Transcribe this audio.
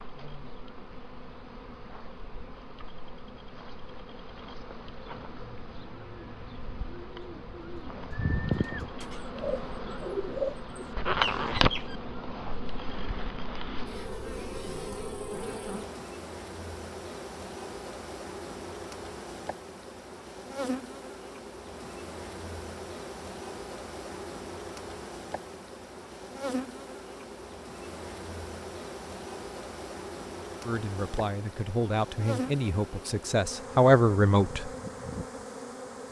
Word in reply that could hold out to him any hope of success, however remote.